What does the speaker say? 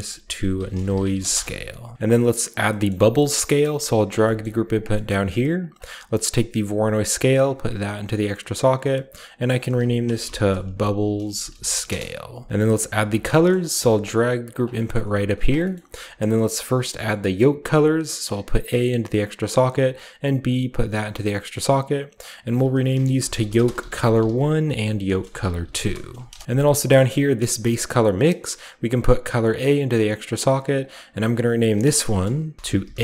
to noise scale. And then let's add the bubbles scale. So I'll drag the group input down here. Let's take the Voronoi scale, put that into the extra socket, and I can rename this to bubbles scale. And then let's add the colors. So I'll drag the group input right up here. And then let's first add the yoke colors. So I'll put A into the extra socket and B, put that into the extra socket. And we'll rename these to yoke color 1 and yoke color 2. And then also down here, this base color mix, we can put color A into the extra socket, and I'm going to rename this one to